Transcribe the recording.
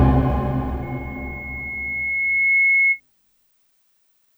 (no speech)